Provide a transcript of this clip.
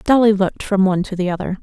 Dolly looked from one to the other.